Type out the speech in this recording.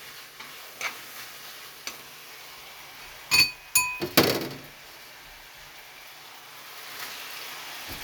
(no speech)